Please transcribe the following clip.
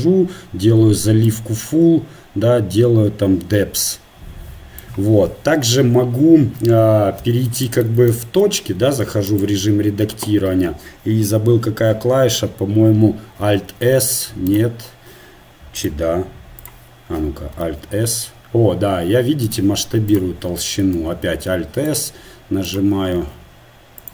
делаю заливку full, да, делаю там depth. Вот. Также могу перейти как бы в точки, да, захожу в режим редактирования и забыл, какая клавиша, по-моему, Alt-S, нет, да, а ну-ка, Alt-S, о, да, я, видите, масштабирую толщину, опять Alt-S, нажимаю,